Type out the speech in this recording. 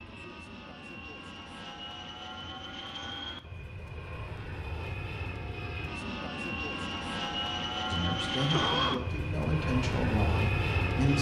Still have no intentional wrong.